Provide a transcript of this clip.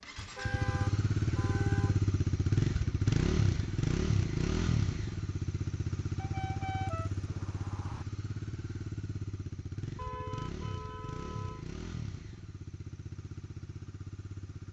(no speech)